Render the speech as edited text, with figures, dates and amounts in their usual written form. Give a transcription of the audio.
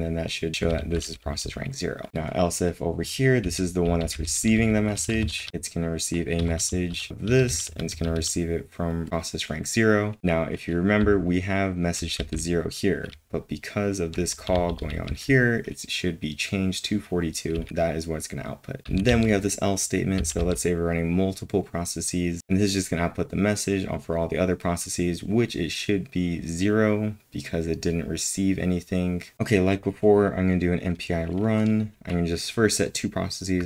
and that should show that this is process rank 0. Now, else if over here, this is the one that's receiving the message. It's going to receive a message of this, and it's going to receive it from process rank 0. Now, if you remember, we have message set to 0 here, but because of this call going on here, it should be changed to 42. That is what it's going to output. And then we have this else statement. So let's say we're running multiple processes, and this is just going to output the message for all the other processes, which it should be 0 because it didn't receive anything. Okay, like before, I'm going to do an MPI run. I'm going to just first set 2 processes.